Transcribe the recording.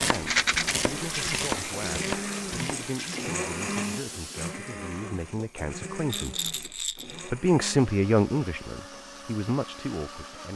Making the Count's acquaintance. But being simply a young Englishman, he was much too awkward.